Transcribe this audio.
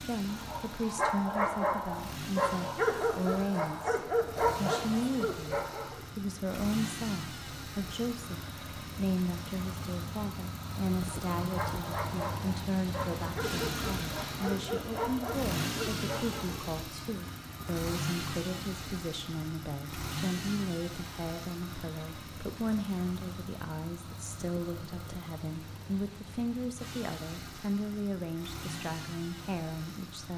Then the priest turned himself about and said, Oremus, and she knew him. He was her own son, of Joseph, named after his dear father. Anna staggered to her feet and turned to go back to her son, and as she opened the door, said the cuckoo called too, rose and quitted his position on the bed, gently laid the head on the pillow, put one hand over the eyes that still looked up to heaven, and with the fingers of the other tenderly arranged the straggling hair on each side.